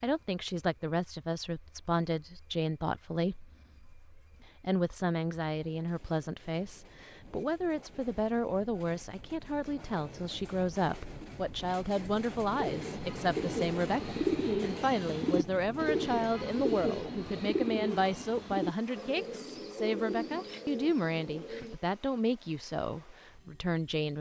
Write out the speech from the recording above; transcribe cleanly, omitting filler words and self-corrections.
I don't think she's like the rest of us, responded Jane thoughtfully, and with some anxiety in her pleasant face. But whether it's for the better or the worse, I can't hardly tell till she grows up. What child had wonderful eyes, except the same Rebecca? And finally, was there ever a child in the world who could make a man buy soap by the 100 cakes, save Rebecca? You do, Mirandy, but that don't make you so, returned Jane